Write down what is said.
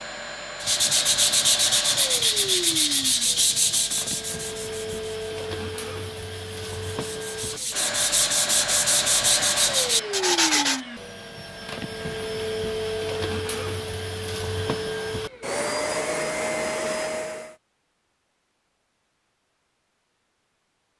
(no speech)